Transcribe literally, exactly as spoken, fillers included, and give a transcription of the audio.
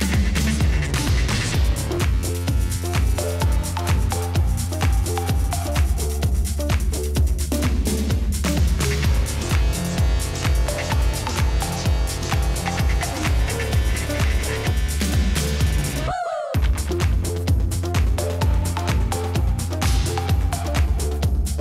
(no speech)